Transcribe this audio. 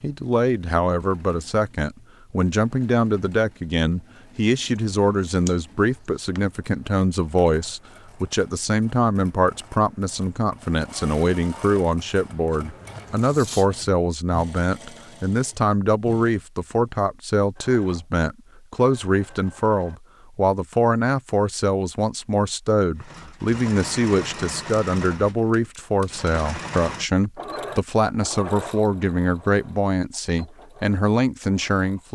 He delayed, however, but a second. When jumping down to the deck again, he issued his orders in those brief but significant tones of voice, which at the same time imparts promptness and confidence in awaiting crew on shipboard. Another foresail was now bent, and this time double reefed. The foretopsail too was bent, close reefed and furled, while the fore and aft foresail was once more stowed, leaving the Sea Witch to scud under double reefed foresail construction, the flatness of her floor giving her great buoyancy, and her length ensuring